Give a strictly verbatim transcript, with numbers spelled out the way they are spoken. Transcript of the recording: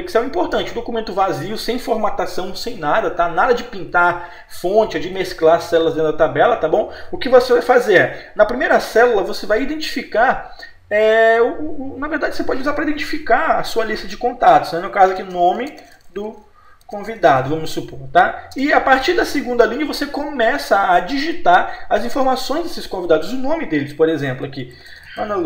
Isso é importante, documento vazio, sem formatação, sem nada, tá? Nada de pintar fonte, de mesclar células dentro da tabela, tá bom? O que você vai fazer é, na primeira célula você vai identificar, é, o, o, na verdade você pode usar para identificar a sua lista de contatos, né? No caso aqui, nome do convidado, vamos supor, tá? E a partir da segunda linha você começa a digitar as informações desses convidados, o nome deles, por exemplo, aqui. Ana